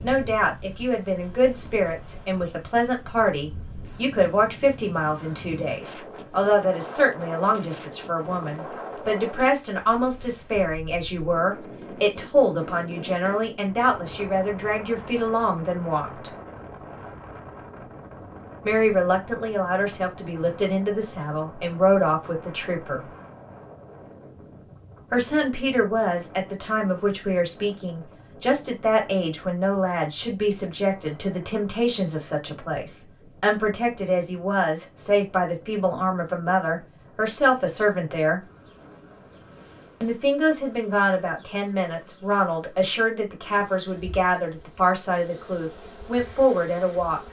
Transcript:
No doubt, if you had been in good spirits and with a pleasant party, you could have walked 50 miles in 2 days, although that is certainly a long distance for a woman. But depressed and almost despairing as you were, it told upon you generally, and doubtless you rather dragged your feet along than walked. Mary reluctantly allowed herself to be lifted into the saddle and rode off with the trooper. Her son Peter was, at the time of which we are speaking, just at that age when no lad should be subjected to the temptations of such a place. Unprotected as he was, save by the feeble arm of a mother, herself a servant there. When the Fingos had been gone about 10 minutes, Ronald, assured that the Kaffirs would be gathered at the far side of the kloof, went forward at a walk.